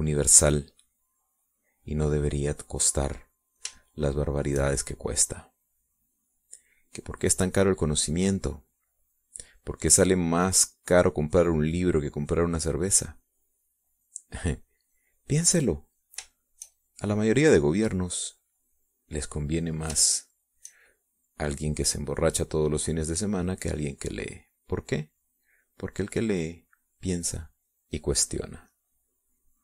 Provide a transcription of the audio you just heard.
universal y no debería costar las barbaridades que cuesta. ¿Que por qué es tan caro el conocimiento? ¿Por qué sale más caro comprar un libro que comprar una cerveza? Piénselo. A la mayoría de gobiernos les conviene más alguien que se emborracha todos los fines de semana que alguien que lee. ¿Por qué? Porque el que lee piensa y cuestiona.